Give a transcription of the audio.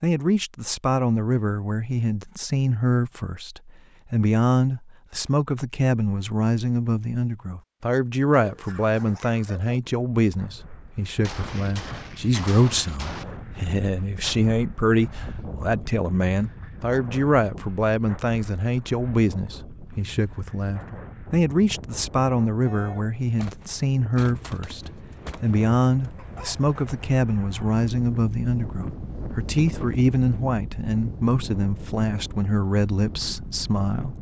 They had reached the spot on the river where he had seen her first, and beyond, the smoke of the cabin was rising above the undergrowth. "Served you right for blabbing things that ain't your business." He shook with laughter. "She's growed some. And if she ain't pretty, well, I'd tell a man. Served you right for blabbing things that ain't your business." He shook with laughter. They had reached the spot on the river where he had seen her first, and beyond, the smoke of the cabin was rising above the undergrowth. Her teeth were even and white, and most of them flashed when her red lips smiled.